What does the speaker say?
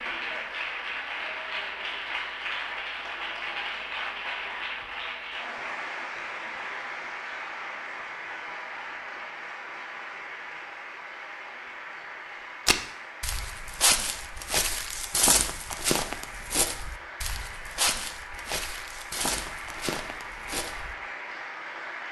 (no speech)